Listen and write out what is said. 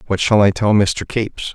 What shall I tell Mr. Capes?